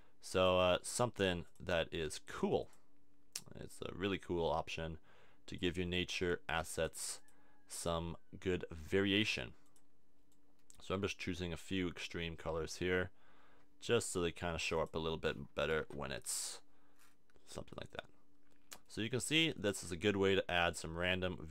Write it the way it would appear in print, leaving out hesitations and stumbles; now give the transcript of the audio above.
So something that is cool. It's a really cool option to give your nature assets some good variation. So I'm just choosing a few extreme colors here, just so they kind of show up a little bit better when it's something like that. So you can see this is a good way to add some random